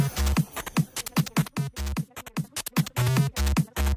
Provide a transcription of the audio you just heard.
(no speech)